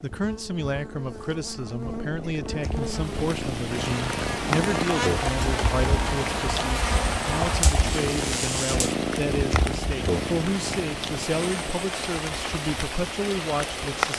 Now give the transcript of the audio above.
The current simulacrum of criticism, apparently attacking some portion of the regime, never deals with matters vital to its prestige. Now it's in the trade of immorality, that is, the state, for whose sake the salaried public servants should be perpetually watched with